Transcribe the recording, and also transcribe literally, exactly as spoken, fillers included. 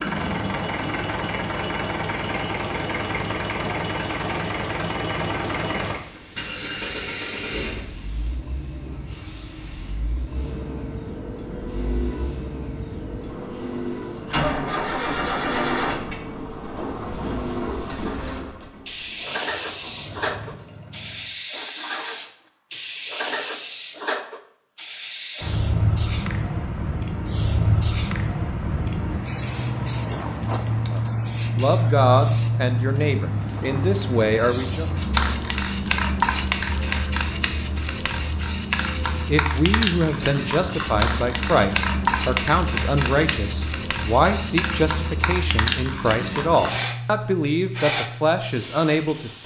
Love God and your neighbor. In this way are we judged. If we who have been justified by Christ are counted unrighteous, why seek justification in Christ at all? Do not believe that the flesh is unable to